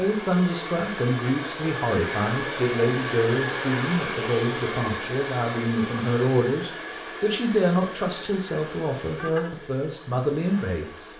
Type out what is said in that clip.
Thunderstruck and grievously horrified did Lady Gerald see at the vague departure of Aldine from her orders, that she dare not trust herself to offer her the first motherly embrace.